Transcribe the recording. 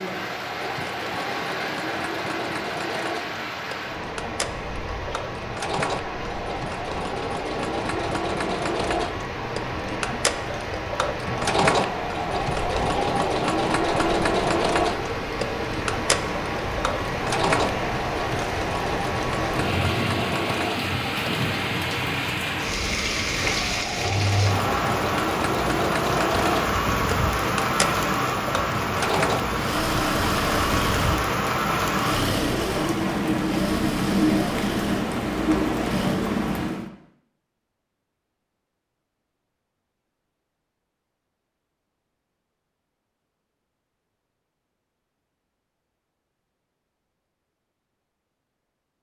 (no speech)